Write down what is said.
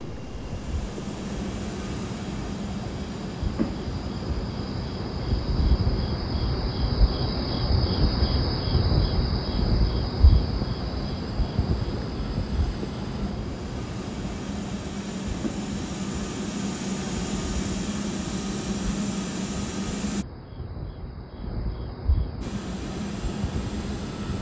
(no speech)